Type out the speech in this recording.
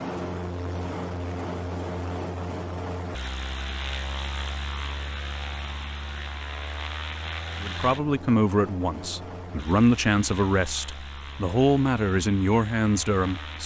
Would probably come over at once and run the chance of arrest. The whole matter is in your hands, Durham.